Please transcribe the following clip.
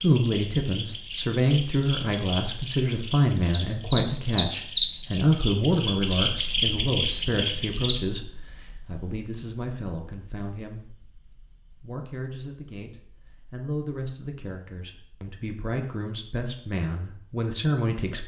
whom Lady Tippins, surveying through her eyeglass, considers a fine man and quite a catch, and of whom Mortimer remarks, in the lowest spirits as he approaches, "I believe this is my fellow, confound him." More carriages at the gate, and lo, the rest of the characters, to be bridegroom's best man, when the ceremony takes